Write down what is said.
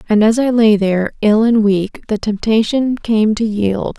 And as I lay there, ill and weak, the temptation came to yield,